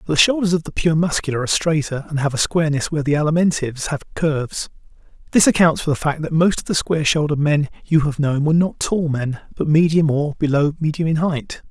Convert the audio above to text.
The shoulders of the pure muscular are straighter and have a squareness where the alimentives have curves. This accounts for the fact that most of the square-shouldered men you have known were not tall men, but medium or below medium in height.